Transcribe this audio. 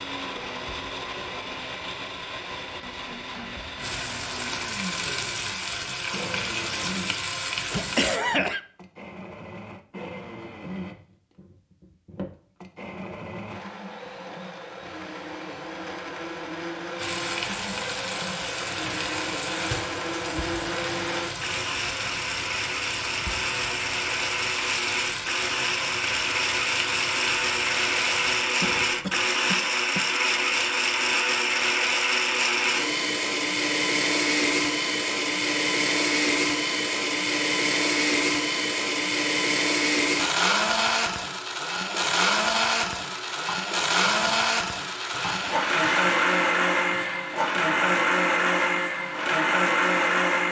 (no speech)